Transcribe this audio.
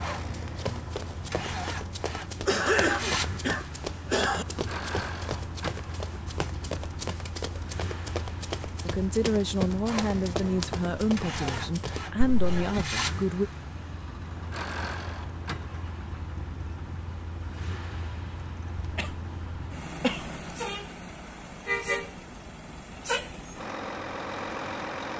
Consideration on the one hand of the needs of her own population, and on the other, goodwill.